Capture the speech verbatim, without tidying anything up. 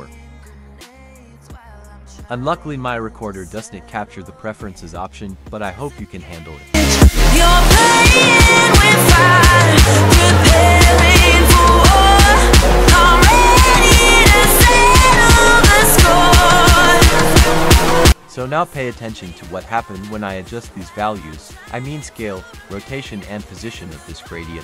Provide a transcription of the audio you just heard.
Unluckily my recorder doesn't capture the preferences option, but I hope you can handle it. You're playing with fire, preparing for war. I'm ready to settle the score. So now pay attention to what happened when I adjust these values, I mean scale, rotation and position of this gradient.